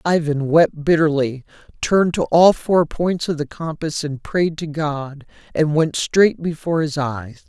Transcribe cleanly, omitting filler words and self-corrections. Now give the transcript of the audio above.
Ivan wept bitterly, turned to all 4 points of the compass and prayed to God, and went straight before his eyes.